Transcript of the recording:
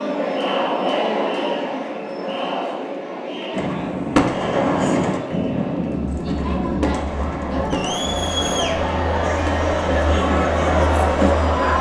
(no speech)